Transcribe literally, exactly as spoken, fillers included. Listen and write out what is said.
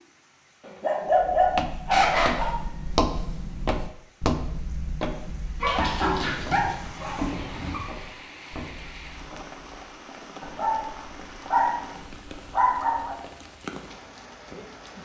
(no speech)